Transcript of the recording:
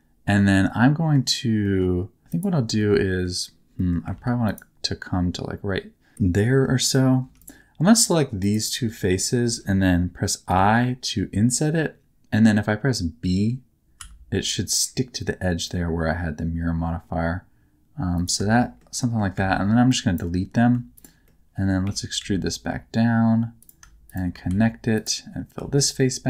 And then I'm going to, I think what I'll do is, I probably want to come to like right there or so. I'm going to select these two faces and then press I to inset it. And then if I press B, it should stick to the edge there where I had the mirror modifier. So that, something like that. And then I'm just going to delete them. And then let's extrude this back down and connect it and fill this face back.